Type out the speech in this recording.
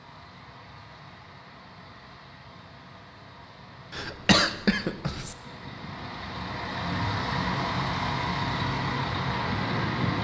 (no speech)